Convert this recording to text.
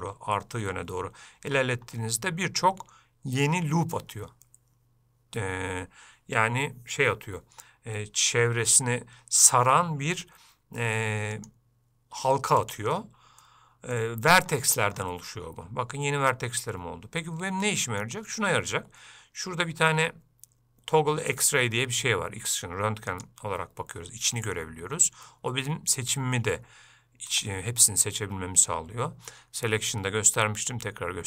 artı yöne doğru ilerlettiğinizde birçok yeni loop atıyor. Yani şey atıyor. Çevresini saran bir halka atıyor. Vertexlerden oluşuyor bu. Bakın yeni vertexlerim oldu. Peki bu benim ne işime yarayacak? Şuna yarayacak. Şurada bir tane toggle x-ray diye bir şey var. X-ray, röntgen olarak bakıyoruz. İçini görebiliyoruz. O benim seçimimi de hepsini seçebilmemi sağlıyor. Selection'da göstermiştim. Tekrar göstereyim.